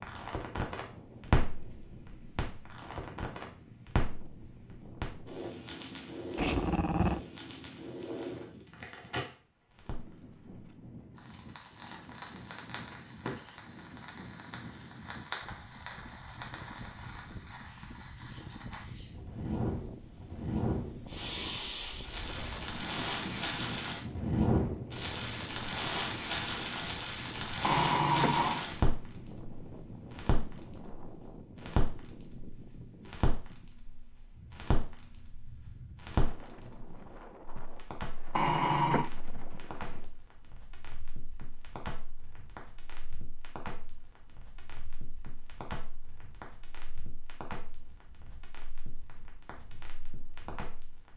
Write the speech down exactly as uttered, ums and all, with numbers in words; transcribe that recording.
(no speech)